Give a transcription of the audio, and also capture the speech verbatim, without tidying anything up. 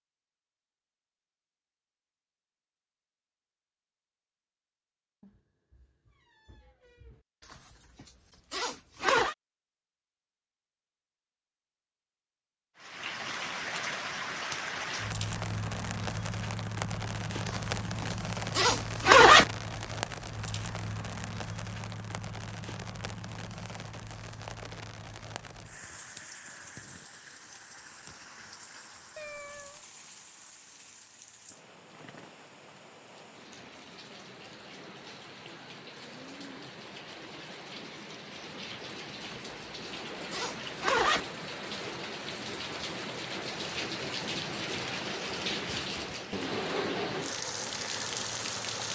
(no speech)